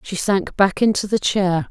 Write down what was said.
She sank back into the chair.